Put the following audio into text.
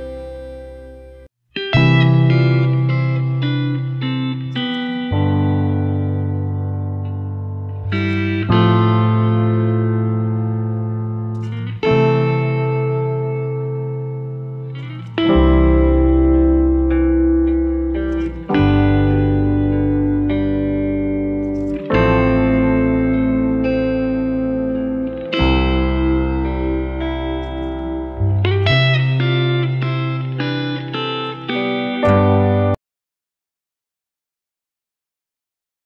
(no speech)